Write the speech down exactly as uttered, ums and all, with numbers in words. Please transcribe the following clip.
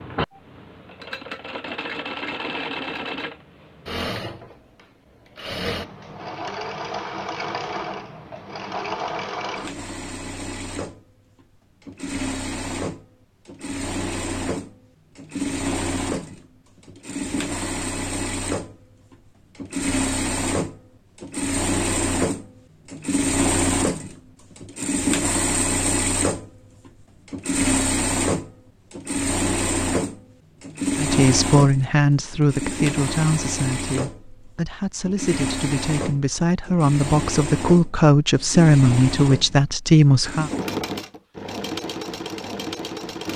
Pouring hands through the Cathedral Town Society that had solicited to be taken beside her on the box of the cool coach of ceremony to which that team was hung.